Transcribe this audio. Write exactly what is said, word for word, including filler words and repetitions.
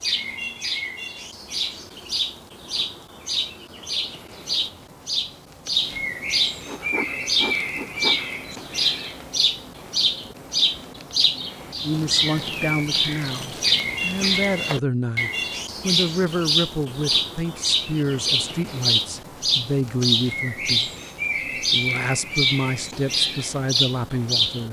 Una slunk down the canal, and that other night, when the river rippled with faint spears of streetlights vaguely reflected, the rasp of my steps beside the lapping water,